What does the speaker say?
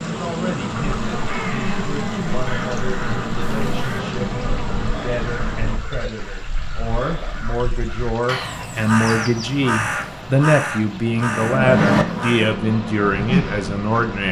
already gifted with one another relationship, debtor and creditor, or mortgagor and mortgagee, the nephew being the latter, he of enduring it as an ordinary